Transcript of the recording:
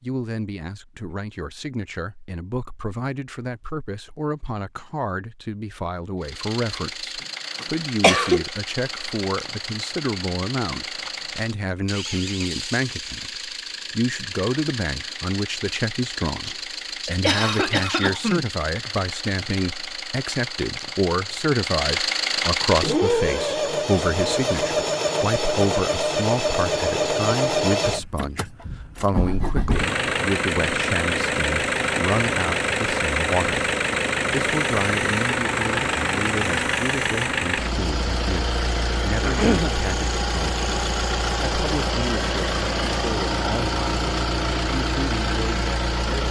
You will then be asked to write your signature in a book provided for that purpose or upon a card to be filed away for reference. Could you receive a check for a considerable amount and have no convenient bank account? You should go to the bank on which the check is drawn and have the cashier certify it by stamping "Accepted" or "Certified" across the face over his signature. Wipe over a small part at a time with the sponge, following quickly with the wet chamois skin wrung out of the same water. This will dry immediately and leave it as beautiful and clean as new. Never use a package of public ownership.